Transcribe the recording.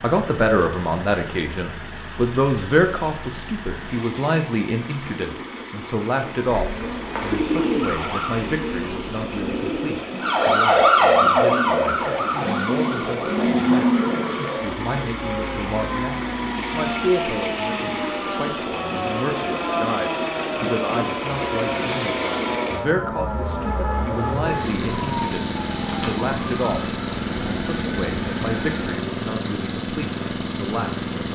I got the better of him on that occasion, but though Zverkov was stupid, he was lively and impudent, and so laughed it off, but in such a way that my victory was not really complete. He laughed and then hissed at my friend, saying more than just that is my making this remark now. My schoolfellows met me with spiteful and merciless gibes, because I was not like any of them. Zverkov was stupid, he was lively and impudent, and so laughed it off, but in such a way that my victory was not really complete. The laugh was